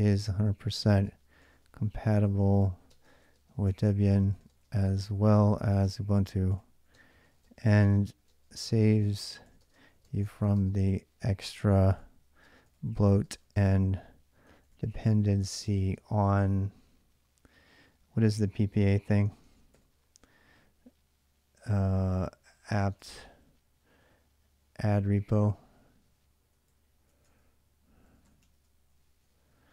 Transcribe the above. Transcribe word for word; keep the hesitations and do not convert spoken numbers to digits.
is one hundred percent compatible with Debian as well as Ubuntu, and saves you from the extra bloat and dependency on, what is the P P A thing? Uh, apt add repo.